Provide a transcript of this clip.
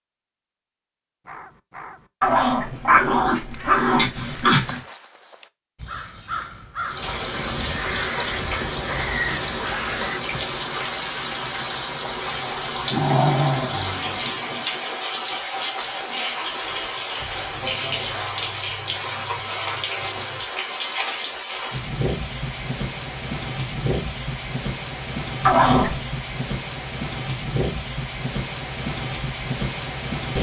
(no speech)